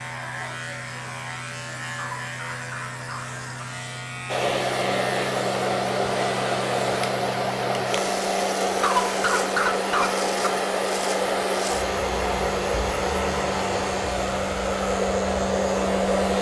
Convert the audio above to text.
(no speech)